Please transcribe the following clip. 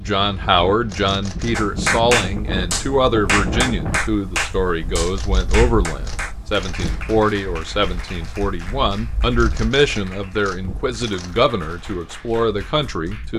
John Howard, John Peter Salling, and 2 other Virginians who, the story goes, went overland 1740 or 1741 under commission of their inquisitive governor to explore the country to